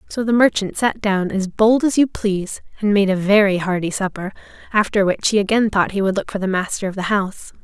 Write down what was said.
So the merchant sat down as bold as you please, and made a very hearty supper, after which he again thought he would look for the master of the house.